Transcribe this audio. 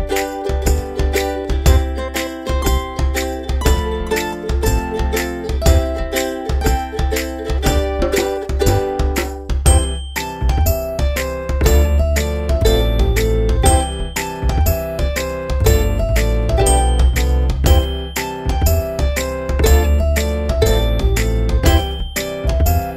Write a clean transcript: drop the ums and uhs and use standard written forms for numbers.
(no speech)